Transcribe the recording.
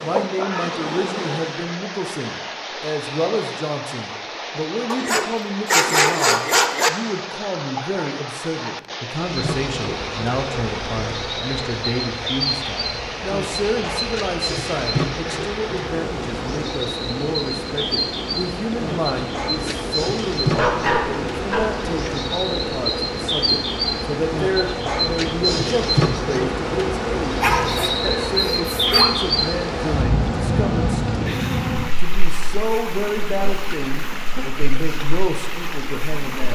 My name might originally have been Nicholson, as well as Johnson, but when you could call me Nicholson now, you would call me very absurdly. The conversation now turned upon Mr. David Feenstein. Now, sir, in civilized society, external advantages make us more respected. The human mind is so limited that it cannot take in all the parts of the subject, so that there may be objections raised to its aid. Sir, the experience of mankind discovers to be so very bad a thing that they make no scruple to hang a man.